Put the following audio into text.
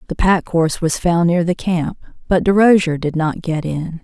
The pack horse was found near the camp, but DesRosiers did not get in.